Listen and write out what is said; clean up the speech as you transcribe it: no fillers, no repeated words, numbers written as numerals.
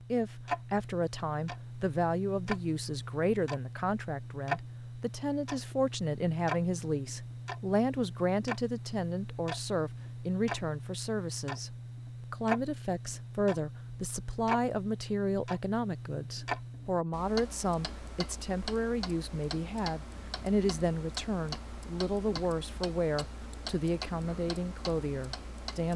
If, after a time, the value of the use is greater than the contract rent, the tenant is fortunate in having his lease. Land was granted to the tenant or serf in return for services. Climate affects, further, the supply of material economic goods. For a moderate sum, its temporary use may be had, and it is then returned, little the worse for wear, to the accommodating clothier.